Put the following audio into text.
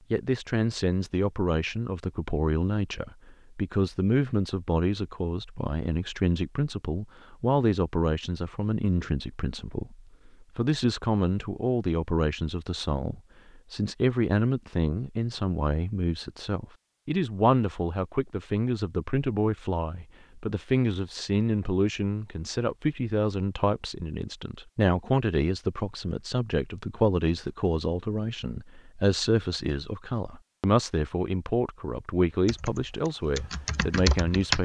Yet this transcends the operation of the corporeal nature, because the movements of bodies are caused by an extrinsic principle, while these operations are from an intrinsic principle. For this is common to all the operations of the soul, since every animate thing in some way moves itself. It is wonderful how quick the fingers of the printer boy fly, but the fingers of sin and pollution can set up 50,000 types in an instant. Now, quantity is the proximate subject of the qualities that cause alteration, as surface is of colour. We must therefore import corrupt weeklies published elsewhere that make our newspaper